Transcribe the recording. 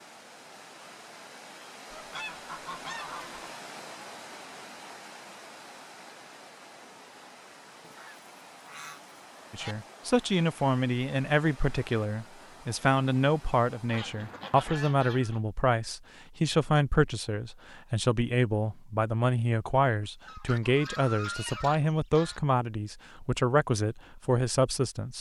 Such uniformity in every particular is found in no part of nature. Offers them at a reasonable price, he shall find purchasers, and shall be able, by the money he acquires, to engage others to supply him with those commodities which are requisite for his subsistence.